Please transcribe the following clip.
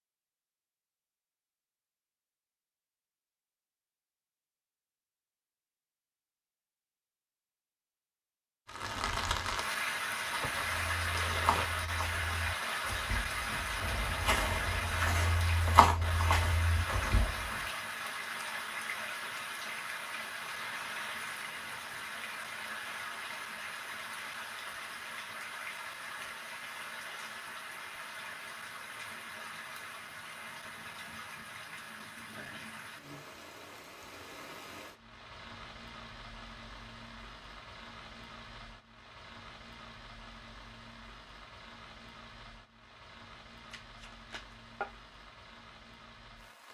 (no speech)